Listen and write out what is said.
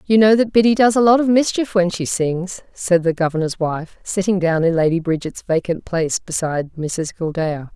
"You know that Biddy does a lot of mischief when she sings," said the governor's wife, sitting down in Lady Bridget's vacant place beside Mrs. Gildea.